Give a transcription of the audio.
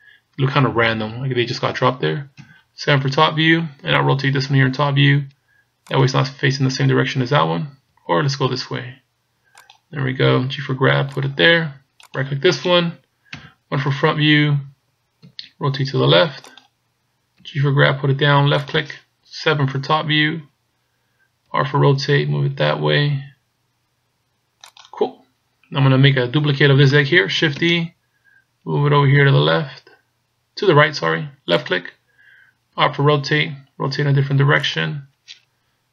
It look kind of random, like they just got dropped there. Same for top view, and I'll rotate this one here in top view. That way it's not facing the same direction as that one. Or let's go this way. There we go. G for grab, put it there. Right click this one. One for front view. Rotate to the left. G for grab, put it down. Left click. 7 for top view. R for rotate, move it that way. Cool. I'm going to make a duplicate of this egg here. Shift E. Move it over here to the left. To the right, sorry. Left click. R for rotate. Rotate in a different direction.